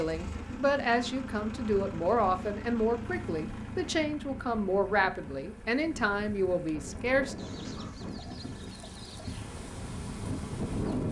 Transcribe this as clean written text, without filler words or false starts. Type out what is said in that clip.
But as you come to do it more often and more quickly, the change will come more rapidly, and in time you will be